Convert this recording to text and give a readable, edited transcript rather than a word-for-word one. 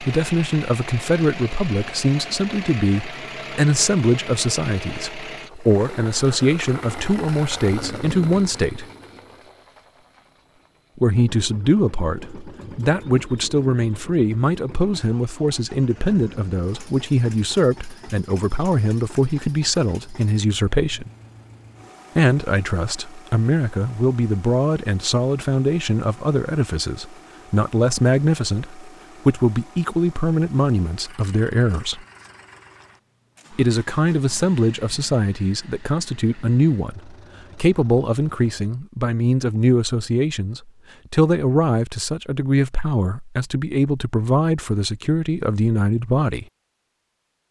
The definition of a Confederate Republic seems simply to be an assemblage of societies, or an association of two or more states into one state. Were he to subdue a part, that which would still remain free might oppose him with forces independent of those which he had usurped, and overpower him before he could be settled in his usurpation. And, I trust, America will be the broad and solid foundation of other edifices, not less magnificent, which will be equally permanent monuments of their errors. It is a kind of assemblage of societies that constitute a new one, capable of increasing, by means of new associations, till they arrive to such a degree of power as to be able to provide for the security of the united body.